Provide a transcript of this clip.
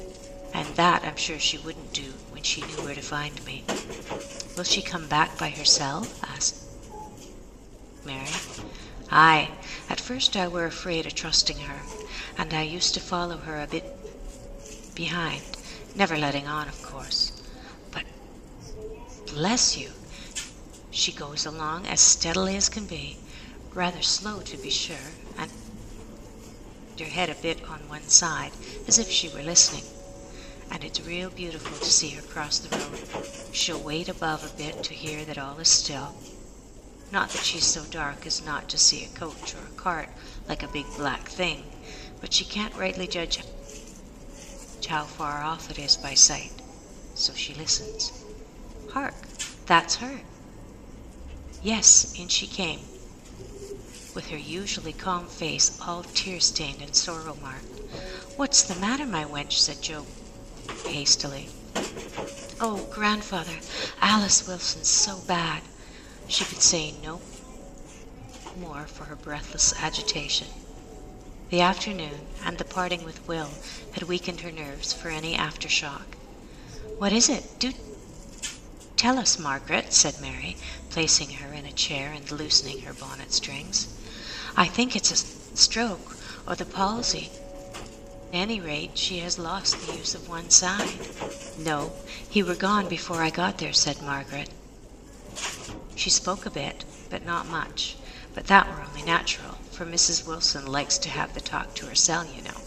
And that I'm sure she wouldn't do when she knew where to find me. Will she come back by herself? Asked Mary. Aye, at first I were afraid of trusting her, and I used to follow her a bit behind, never letting on, of course. But, bless you, she goes along as steadily as can be, rather slow to be sure, and her head a bit on one side, as if she were listening. And it's real beautiful to see her cross the road. She'll wait above a bit to hear that all is still. Not that she's so dark as not to see a coach or a cart like a big black thing, but she can't rightly judge how far off it is by sight, so she listens. Hark, that's her. Yes, in she came, with her usually calm face all tear-stained and sorrow-marked. What's the matter, my wench? Said Joe hastily. Oh, grandfather, Alice Wilson's so bad. She could say no more for her breathless agitation. The afternoon and the parting with Will had weakened her nerves for any aftershock. What is it? Do tell us, Margaret, said Mary, placing her in a chair and loosening her bonnet strings. I think it's a stroke or the palsy. At any rate, she has lost the use of one side. No, he were gone before I got there, said Margaret. She spoke a bit, but not much, but that were only natural, for Mrs. Wilson likes to have the talk to herself, you know.